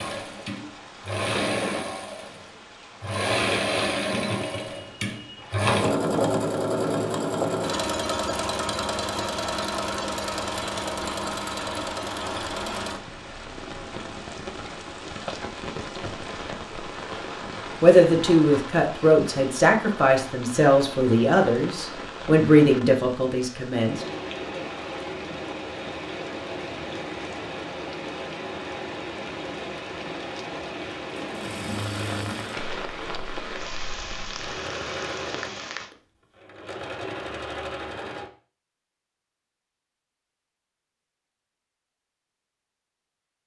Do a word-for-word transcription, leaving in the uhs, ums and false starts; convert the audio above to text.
Whether the two with cut throats had sacrificed themselves for the others when breathing difficulties commenced.